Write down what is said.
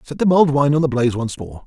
Set the mulled wine on the blaze once more.